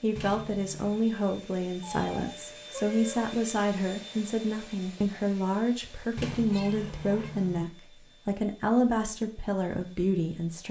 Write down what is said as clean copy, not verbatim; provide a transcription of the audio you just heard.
He felt that his only hope lay in silence, so he sat beside her and said nothing, her large, perfectly moulded throat and neck like an alabaster pillar of beauty and strength.